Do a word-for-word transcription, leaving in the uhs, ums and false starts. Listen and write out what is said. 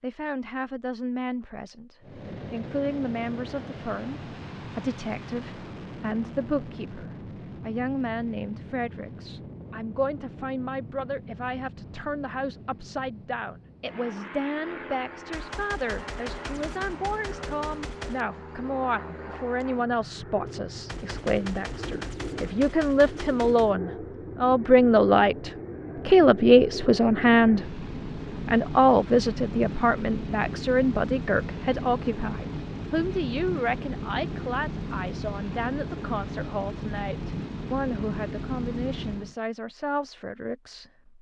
they found half a dozen men present, including the members of the firm, a detective, and the bookkeeper, a young man named Fredericks. "I'm going to find my brother if I have to turn the house upside down." It was Dan Baxter's father. There's true as I'm born, Tom. "Now, come on, before anyone else spots us," exclaimed Baxter. "If you can lift him alone, I'll bring the light." Caleb Yates was on hand, and all visited the apartment Baxter and Buddy Girk had occupied. "Whom do you reckon I clapped eyes on down at the concert hall tonight?" "One who had the combination besides ourselves, Fredericks."